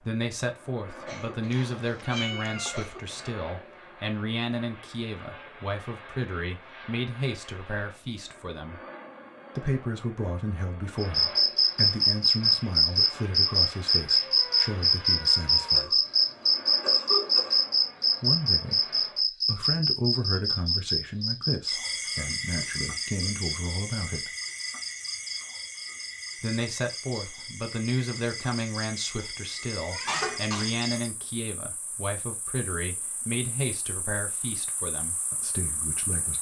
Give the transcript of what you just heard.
Then they set forth, but the news of their coming ran swifter still, and Rhiannon and Kieva, wife of Pryderi, made haste to prepare a feast for them. The papers were brought and held before him, and the answering smile that flitted across his face showed that he was satisfied. One day, a friend overheard a conversation like this, and naturally came and told her all about it. Then they set forth, but the news of their coming ran swifter still, and Rhiannon and Kieva, wife of Pryderi, made haste to prepare a feast for them. That stayed which leg was